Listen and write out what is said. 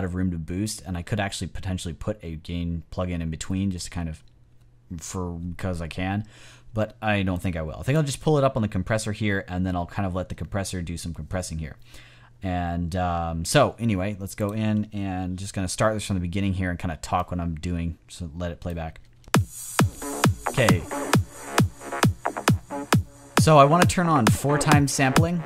of room to boost, and I could actually potentially put a gain plugin in between just to kind of because I can, but I don't think I will. I think I'll just pull it up on the compressor here, and then I'll kind of let the compressor do some compressing here. And so anyway, let's go in and just gonna start this from the beginning here and kind of talk what I'm doing, so let it play back. Okay, so I want to turn on 4x sampling,